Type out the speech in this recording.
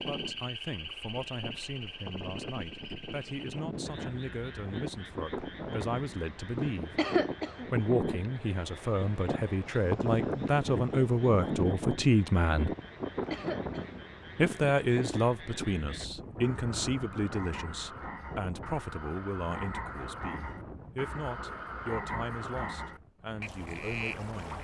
but I think, from what I have seen of him last night, that he is not such a niggard and misanthrope as I was led to believe. When walking, he has a firm but heavy tread like that of an overworked or fatigued man. If there is love between us, inconceivably delicious and profitable will our intercourse be. If not, your time is lost, and you will only annoy me.